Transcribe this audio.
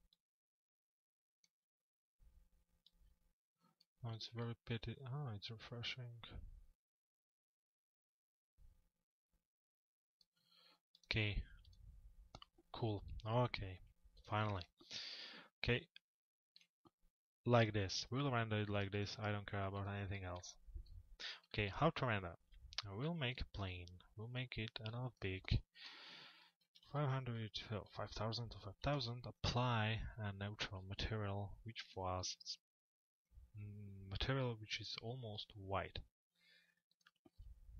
Oh, it's very pity. Ah, it's refreshing. Okay. Cool. Okay. Finally. Okay. Like this. We'll render it like this. I don't care about anything else. Okay, how to render? We'll make a plane. We'll make it enough big. 500, 5000 to 5000. Apply a neutral material, which for us is material which is almost white.